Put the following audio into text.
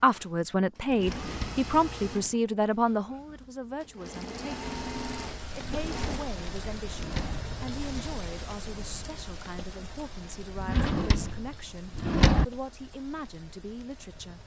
Afterwards, when it paid, he promptly perceived that upon the whole it was a virtuous undertaking. It paved the way of his ambition, and he enjoyed also the special kind of importance he derived from this connection with what he imagined to be literature.